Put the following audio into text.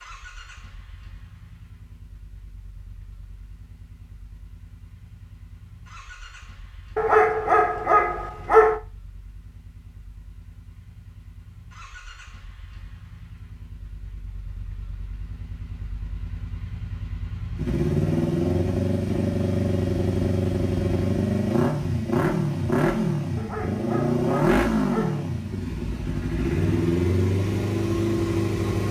(no speech)